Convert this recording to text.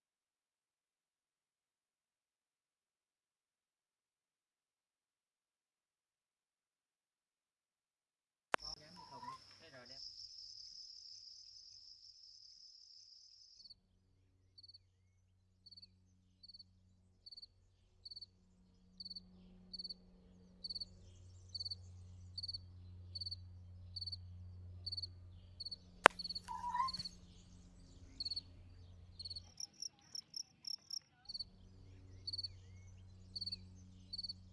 (no speech)